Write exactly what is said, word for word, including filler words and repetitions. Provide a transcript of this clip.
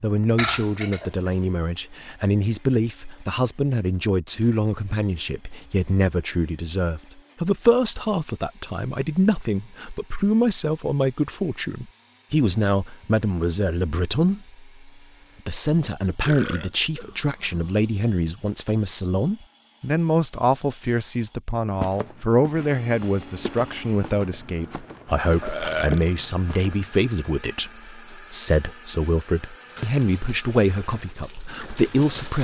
There were no children of the Delaney marriage, and in his belief, the husband had enjoyed too long a companionship he had never truly deserved. For the first half of that time I did nothing but plume myself on my good fortune. He was now Mademoiselle Le Breton, the centre and apparently the chief attraction of Lady Henry's once famous salon. Then most awful fear seized upon all, for over their head was destruction without escape. "I hope I may some day be favoured with it," said Sir Wilfrid. Henry pushed away her coffee cup with the ill-suppressed